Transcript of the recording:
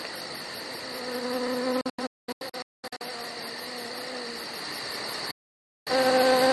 (no speech)